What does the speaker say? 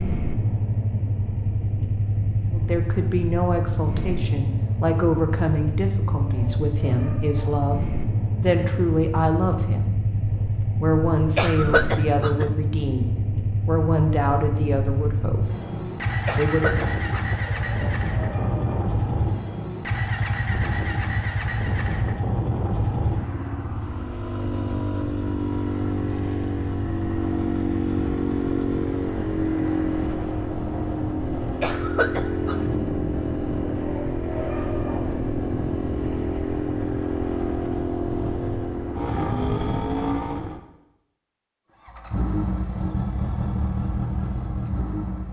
There could be no exaltation like overcoming difficulties with him is love, then truly I love him. Where one failed, the other would redeem. Where one doubted, the other would hope. They would